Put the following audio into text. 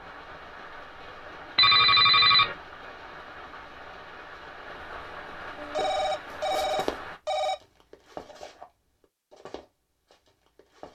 (no speech)